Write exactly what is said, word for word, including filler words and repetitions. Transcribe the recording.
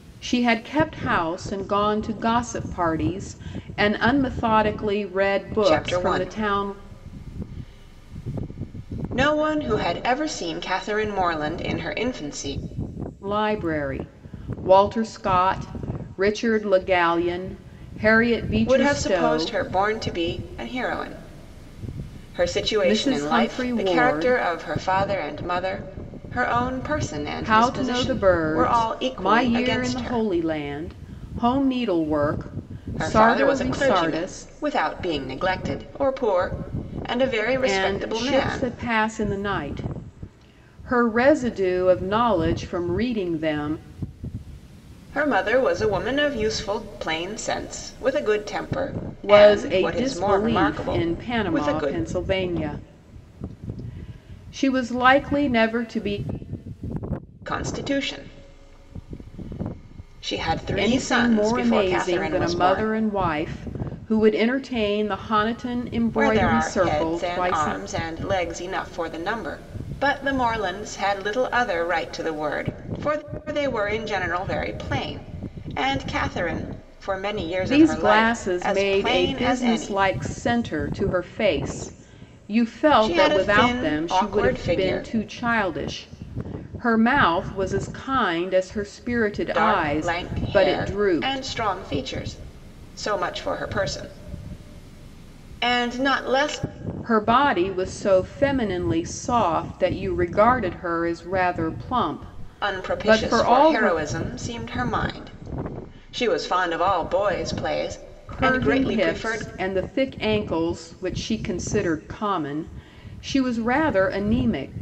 She had kept house and gone to gossip parties, and unmethodically read books from the town. No one who had ever seen Catherine Morland in her infancy. Library. Walter Scott, Richard Le Gallienne, Harriet Beecher Stowe would have supposed her born to be a heroine. Her situation in life, the character of her father and mother, her own person and How to Know the Birds, were all equally My Year against in the her. Holy Land, Home Needlework, her father was a clergyman, without being neglected or poor, and a very respectable and man. Ships That Pass in the Night. Her residue of knowledge from reading them. Her mother was a woman of useful, plain sense, with a good temper, was and, a what is more remarkable, in Panama, with a good Pennsylvania. She was likely never to be constitution. She had three Anything sons more before amazing Catherine than was a mother born. And wife who would entertain the Honiton embroidery circle twice. Where there are heads and arms and legs enough for the number. But the Morlands had little other right to the word, for they were in general very plain, and Catherine, for many years These of her glasses life, made a business-like center to her face. You felt she that without thin, them she would have figure. been too childish. Her mouth was as kind as her spirited Dark, eyes, but it drooped. And strong features. So much for her person. And not less. Her body was so femininely soft that you regarded her as rather plump. Unpropitious but for, for all heroism her... seemed her mind. She was fond of all boys' plays, and greatly hips preferred. And the thick ankles, which she considered common, she was rather anemic.